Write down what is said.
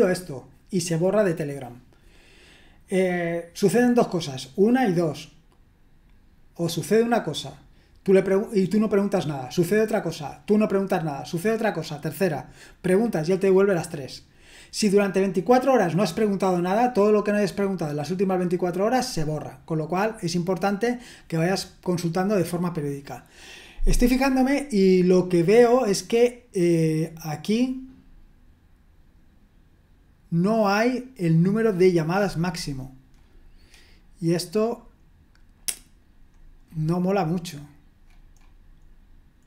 esto y se borra de Telegram. Suceden dos cosas, una y dos. O sucede una cosa y tú no preguntas nada, sucede otra cosa, tú no preguntas nada, sucede otra cosa, tercera, preguntas y él te devuelve las 3. Si durante 24 horas no has preguntado nada, todo lo que no hayas preguntado en las últimas 24 horas se borra, con lo cual es importante que vayas consultando de forma periódica. Estoy fijándome y lo que veo es que aquí no hay el número de llamadas máximo. Y esto no mola mucho.